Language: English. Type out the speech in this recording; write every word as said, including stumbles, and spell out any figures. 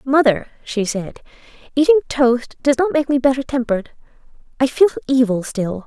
"Mother," she said, "eating toast does not make me better-tempered. I feel evil still.